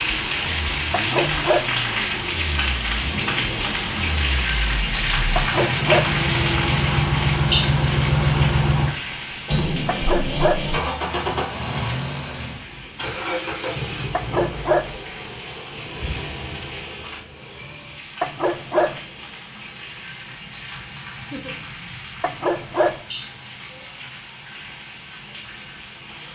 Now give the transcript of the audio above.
(no speech)